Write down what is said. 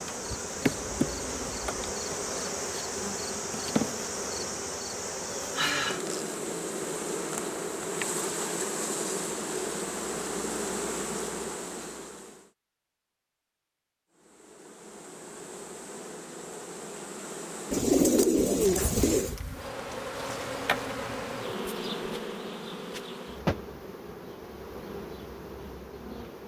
(no speech)